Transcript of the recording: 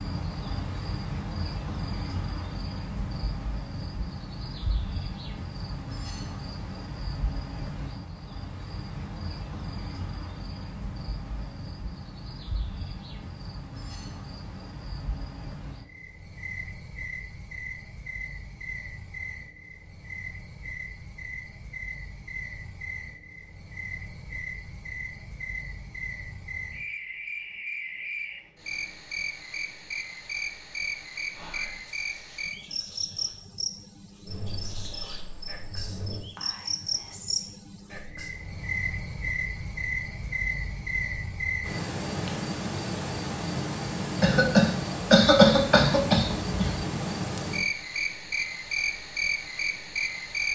(no speech)